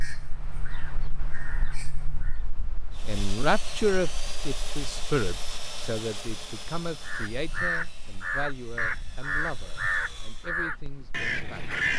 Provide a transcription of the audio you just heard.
Enraptureth it to spirit, so that it becometh creator and valuer and lover, and everything's in balance.